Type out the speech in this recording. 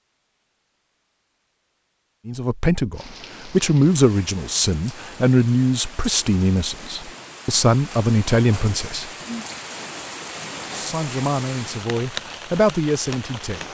means of a pentagon, which removes original sin and renews pristine innocence. The son of an Italian princess. San Germano in Savoy, about the year 1710.